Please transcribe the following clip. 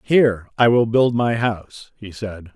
"Here I will build my house," he said.